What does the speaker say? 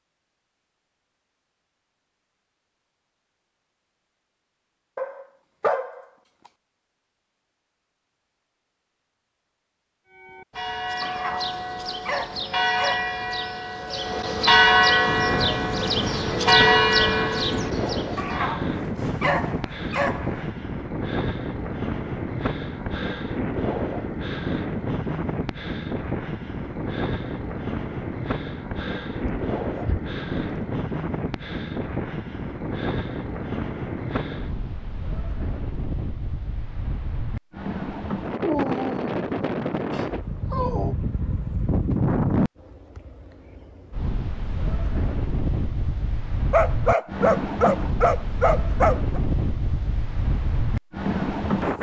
(no speech)